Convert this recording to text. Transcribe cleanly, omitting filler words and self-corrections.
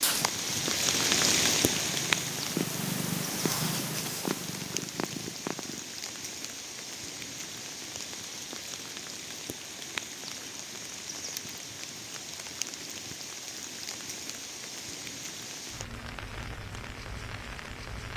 (no speech)